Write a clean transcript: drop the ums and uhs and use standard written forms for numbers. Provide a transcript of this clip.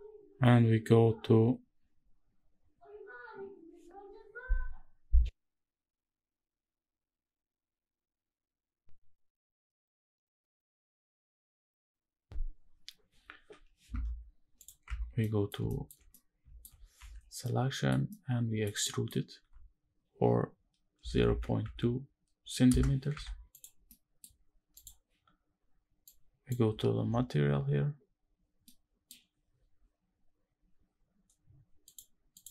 and we go to selection and we extrude it for 0.2 centimeters. We go to the material here,